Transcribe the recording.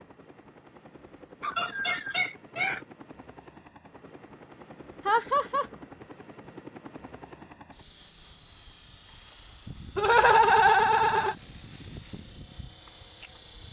(no speech)